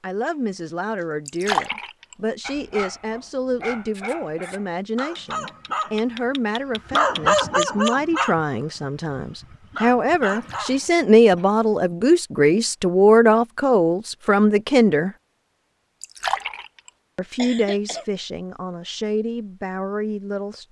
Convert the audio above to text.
I love Mrs. Louderer dearly, but she is absolutely devoid of imagination, and her matter-of-factness is mighty trying sometimes. However, she sent me a bottle of goose grease to ward off colds from the kinder. A few days fishing on a shady, bowery little